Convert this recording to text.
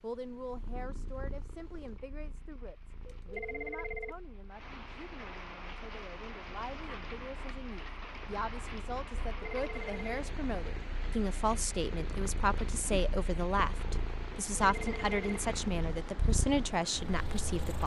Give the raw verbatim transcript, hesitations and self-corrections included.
Golden Rule Hair Restorative simply invigorates the roots, waking them up, toning them up, rejuvenating them until they are rendered lively and vigorous as in youth. The obvious result is that the growth of the hair is promoted. Making a false statement, it was proper to say over the left. This was often uttered in such manner that the person addressed should not perceive the fault.